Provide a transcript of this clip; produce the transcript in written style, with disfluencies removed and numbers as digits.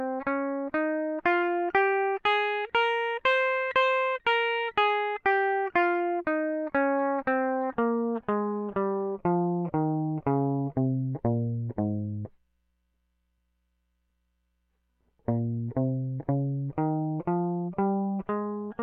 (no speech)